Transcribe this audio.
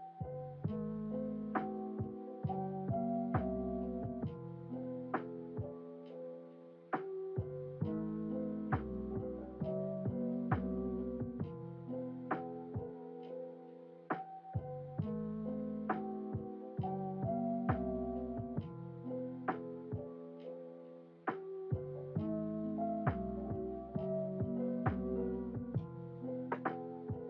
(no speech)